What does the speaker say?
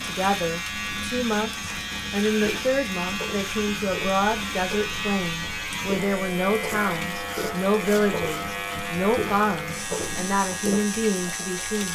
together 2 months, and in the 3rd month they came to a broad desert plain, where there were no towns, no villages, no farms, and not a human being to be seen.